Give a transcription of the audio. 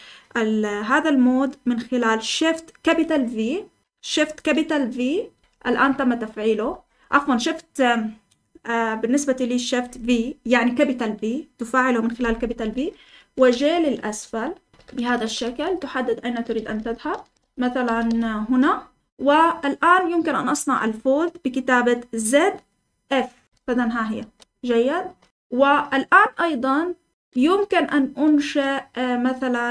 هذا المود من خلال شيفت كابيتال في الآن تم تفعيله. عفوا شيفت بالنسبة لي شيفت في يعني كابيتال في، تفعله من خلال كابيتال في، وجي للأسفل بهذا الشكل، تحدد أين تريد أن تذهب، مثلا هنا. والآن يمكن أن أصنع الفولد بكتابة ZF، فإذا ها هي جيد. والآن أيضا يمكن أن أنشئ مثلا